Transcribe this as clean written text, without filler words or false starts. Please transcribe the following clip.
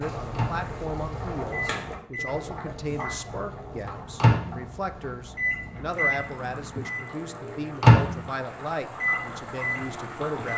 on a platform on wheels, which also contained the spark gaps, reflectors, and other apparatus which produced the beam of ultraviolet light which had been used to photograph